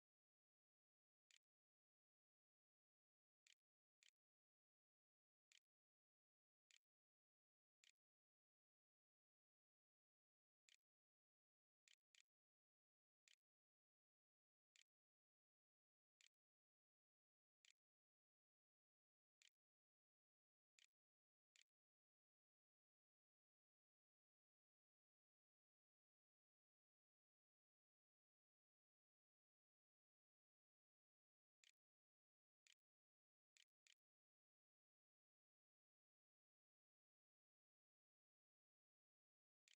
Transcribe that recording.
(no speech)